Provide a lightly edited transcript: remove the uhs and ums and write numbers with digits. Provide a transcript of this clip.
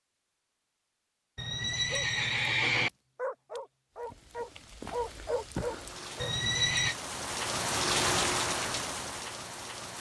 (no speech)